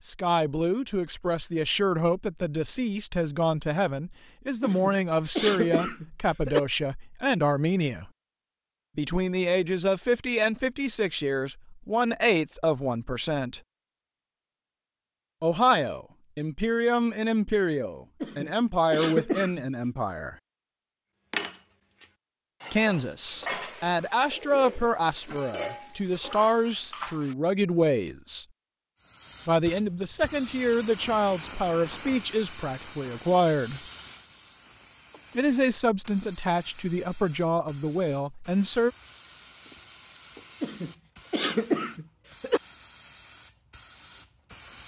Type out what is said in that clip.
Sky blue, to express the assured hope that the deceased has gone to heaven, is the morning of Syria, Cappadocia, and Armenia. Between the ages of 50 and 56 years, 1/8 of 1%. Ohio, imperium in imperio, an empire within an empire. Kansas, ad astra per astra, to the stars through rugged ways. By the end of the second year, the child's power of speech is practically acquired. It is a substance attached to the upper jaw of the whale and serves